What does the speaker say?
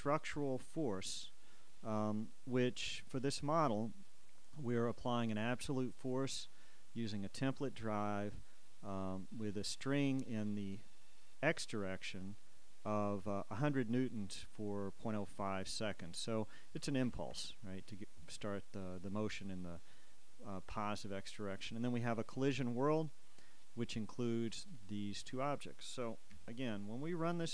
structural force, which for this model we're applying an absolute force using a template drive with a string in the x direction of 100 newtons for 0.05 seconds. So it's an impulse, right, to start the motion in the positive x direction. And then we have a collision world, which includes these two objects. So again, when we run this